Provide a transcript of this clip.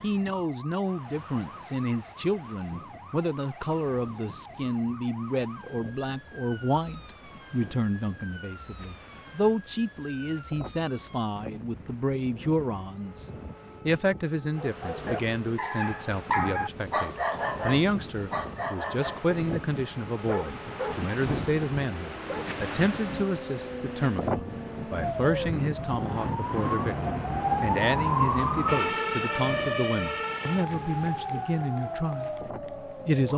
He knows no difference in his children, whether the color of the skin be red or black or white," returned Duncan evasively, "though chiefly is he satisfied with the brave Hurons." The effect of his indifference began to extend itself to the other spectators, and a youngster, who was just quitting the condition of a boy to enter the state of manhood, attempted to assist the termagant by flourishing his tomahawk before their victim, and adding his empty boast to the taunts of the women. "I'll never be mentioned again in your tribe. It is